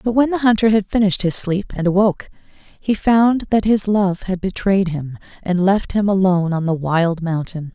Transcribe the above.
But when the hunter had finished his sleep and awoke, he found that his love had betrayed him and left him alone on the wild mountain.